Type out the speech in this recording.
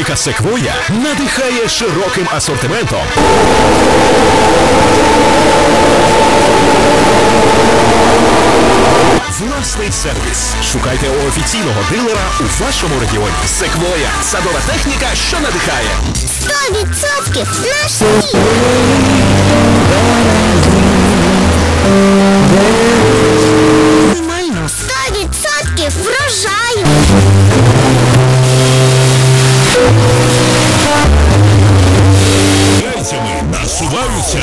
Секвоя надихає широким асортиментом. Власний сервіс. Шукайте у офіційного дилера у вашому регіоні. Секвоя – садова техніка, що надихає. 100% наш стиль! Нормально. 100% врожаю! Яйцями насуваються.